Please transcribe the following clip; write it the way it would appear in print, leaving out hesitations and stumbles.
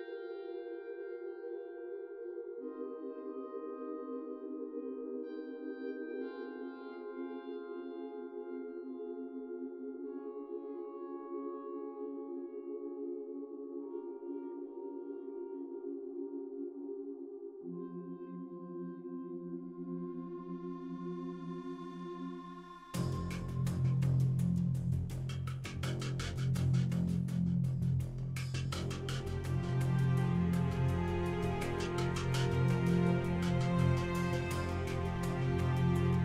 (no speech)